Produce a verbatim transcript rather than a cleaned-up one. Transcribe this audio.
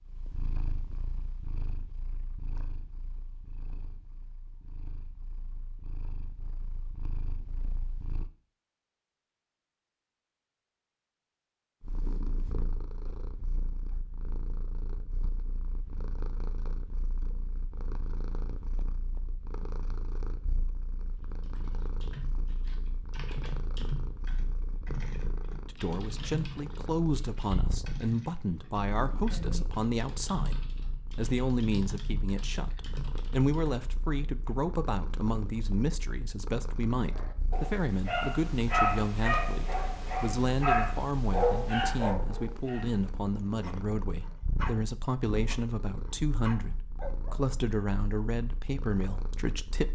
The door was gently closed upon us and buttoned by our hostess upon the outside, as the only means of keeping it shut, and we were left free to grope about among these mysteries as best we might. The ferryman, a good-natured young athlete, was landing a farm wagon and team as we pulled in upon the muddy roadway. There is a population of about two hundred, clustered around a red paper mill, stretched tip